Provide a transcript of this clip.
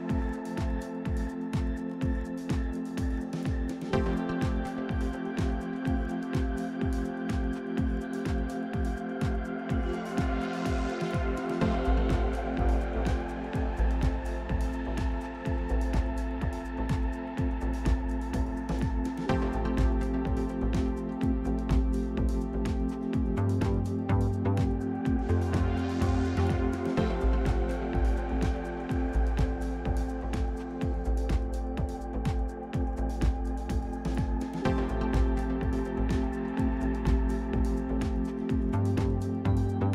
(no speech)